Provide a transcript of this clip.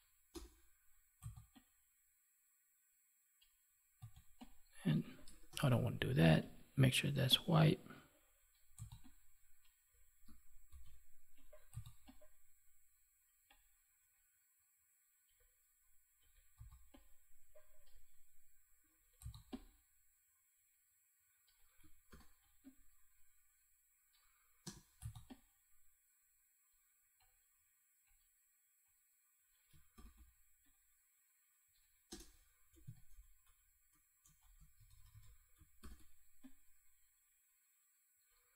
And I don't want to do that. Make sure that's white.